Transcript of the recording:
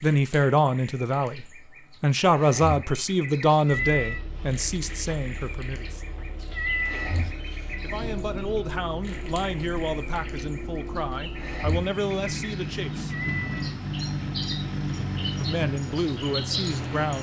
Then he fared on into the valley. And Shahrazad perceived the dawn of day and ceased saying her permitted say. If I am but an old hound, lying here while the pack is in full cry, I will nevertheless see the chase. The men in blue who had seized ground